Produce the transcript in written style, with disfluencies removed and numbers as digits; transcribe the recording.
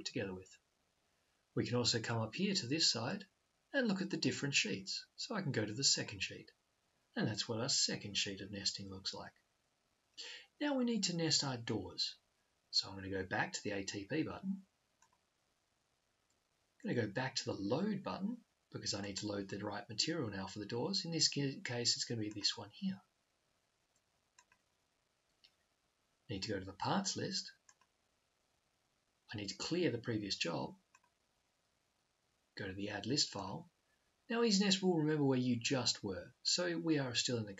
together with. We can also come up here to this side and look at the different sheets. So I can go to the second sheet, and that's what our second sheet of nesting looks like. Now we need to nest our doors. So I'm going to go back to the ATP button. I'm going to go back to the load button because I need to load the right material now for the doors. In this case, it's going to be this one here. I need to go to the parts list. I need to clear the previous job. Go to the add list file. Now EasyNest will remember where you just were, so we are still in the